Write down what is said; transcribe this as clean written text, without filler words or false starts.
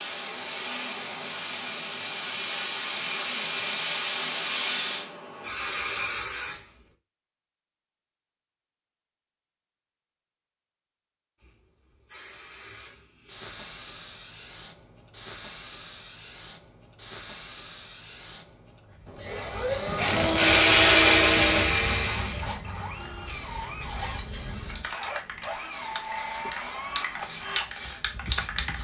(no speech)